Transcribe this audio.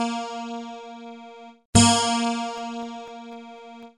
(no speech)